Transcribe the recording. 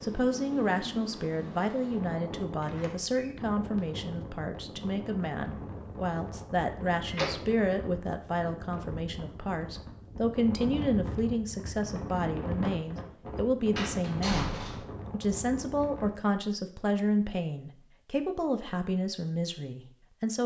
Supposing a rational spirit vitally united to a body of a certain conformation of parts to make a man, whilst that rational spirit, with that vital conformation of parts, though continued in a fleeting successive body, remains, it will be the same man, which is sensible or conscious of pleasure and pain, capable of happiness or misery, and so